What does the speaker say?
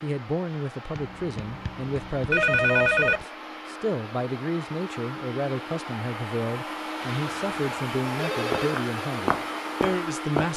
He had borne with a public prison, and with privations of all sorts. Still, by degrees nature, or rather custom, had prevailed, and he suffered from being naked, dirty, and hungry. There is the master